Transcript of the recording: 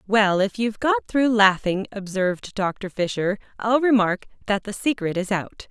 Well, if you've got through laughing, observed Dr. Fisher, I'll remark that the secret is out.